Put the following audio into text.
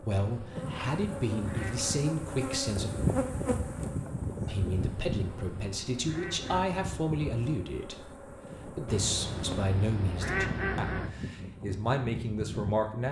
Well, had it been if the same quick sense of in the peddling propensity to which I have formerly alluded. But this was by no means the case. Is my making this remark now